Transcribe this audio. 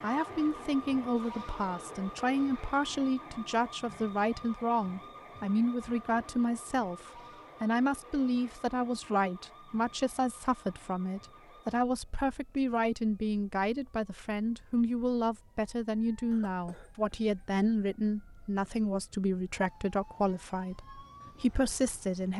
I have been thinking over the past and trying impartially to judge of the right and wrong, I mean with regard to myself, and I must believe that I was right, much as I suffered from it, that I was perfectly right in being guided by the friend whom you will love better than you do now. What he had then written, nothing was to be retracted or qualified. He persisted in